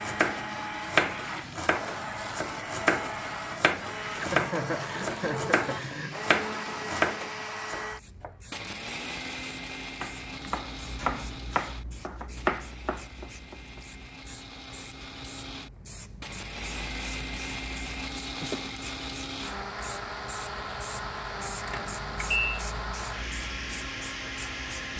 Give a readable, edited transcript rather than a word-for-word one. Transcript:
(no speech)